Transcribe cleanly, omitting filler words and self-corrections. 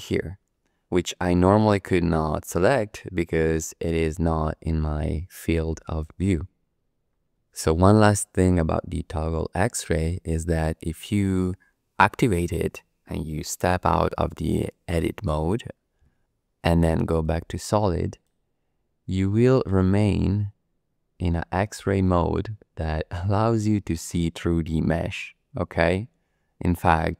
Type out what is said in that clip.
here, which I normally could not select because it is not in my field of view. So one last thing about the toggle X-ray is that if you activate it and you step out of the edit mode and then go back to solid, you will remain in an X-ray mode that allows you to see through the mesh, okay? In fact,